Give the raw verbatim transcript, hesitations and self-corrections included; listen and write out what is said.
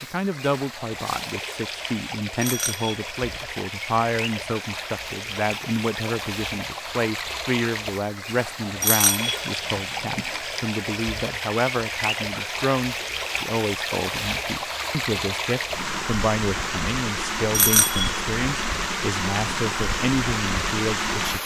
A kind of double tripod with six feet intended to hold a plate for the fire and so constructed that in whatever position it is placed, three of the legs resting on the ground is called cat, from the belief that however a cat may be thrown, she always falls on her feet. With this gift, combined with cunning and skill gained from experience, is masters of anything in the field which